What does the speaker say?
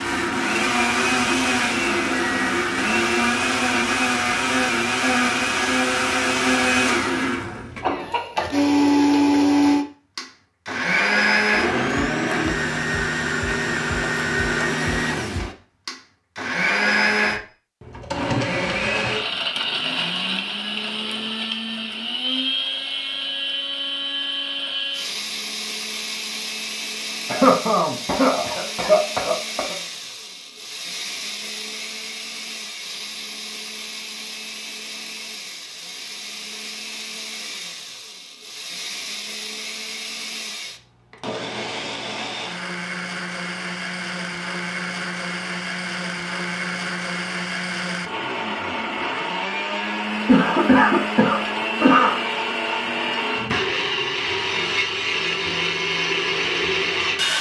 (no speech)